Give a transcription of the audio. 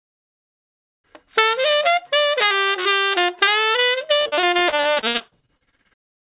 (no speech)